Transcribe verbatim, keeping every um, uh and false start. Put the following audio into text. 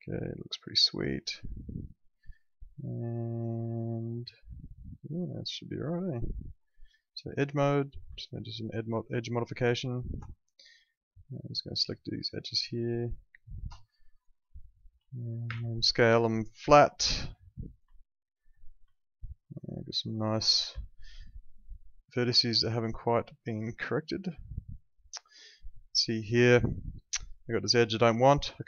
Okay, it looks pretty sweet. And yeah, that should be alright. Eh? So edge mode, just going to do some edge, mod edge modification. I'm just going to select these edges here. And scale them flat. And get some nice vertices that haven't quite been corrected. See here, I've got this edge I don't want.